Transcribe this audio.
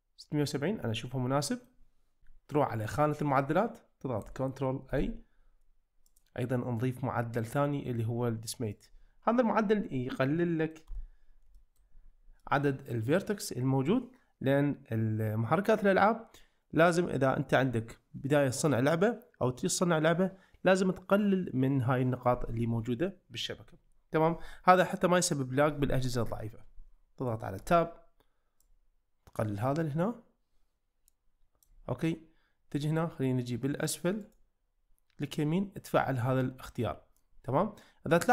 670 أنا أشوفه مناسب. تروح على خانة المعدلات تضغط كنترول أي، أيضا نضيف معدل ثاني اللي هو الديسميت. هذا المعدل يقلل لك عدد الفيرتكس الموجود، لأن محركات الألعاب لازم إذا أنت عندك بداية صنع لعبة أو تصنع لعبة لازم تقلل من هاي النقاط اللي موجودة بالشبكة. تمام، هذا حتى ما يسبب لاج بالأجهزة الضعيفة. تضغط على تاب تقلل هذا لهنا. أوكي، تجي هنا خلينا نجي بالأسفل كليك يمين تفعل هذا الاختيار. تمام، إذا